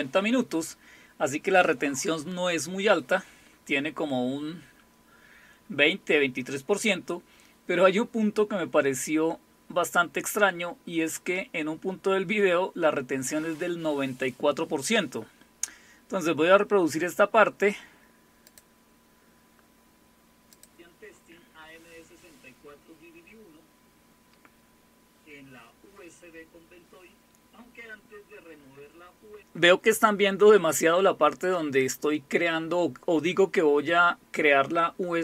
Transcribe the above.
90 minutos, así que la retención no es muy alta, tiene como un 20-23%, pero hay un punto que me pareció bastante extraño y es que en un punto del video la retención es del 94%. Entonces voy a reproducir esta parte. Veo que están viendo demasiado la parte donde estoy creando o digo que voy a crear la USB.